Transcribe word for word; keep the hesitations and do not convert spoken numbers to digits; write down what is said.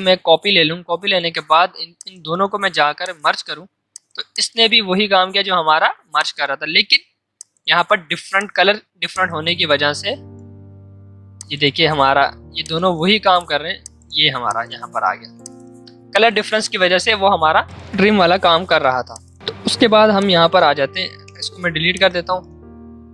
मैं कॉपी ले लूँ, कॉपी लेने के बाद इन इन दोनों को मैं जाकर मर्ज करूँ तो इसने भी वही काम किया जो हमारा मर्ज कर रहा था, लेकिन यहाँ पर डिफरेंट कलर डिफरेंट होने की वजह से ये देखिए हमारा ये दोनों वही काम कर रहे हैं, ये हमारा यहाँ पर आ गया। कलर डिफरेंस की वजह से वो हमारा ड्रीम वाला काम कर रहा था। तो उसके बाद हम यहाँ पर आ जाते हैं, इसको मैं डिलीट कर देता हूँ।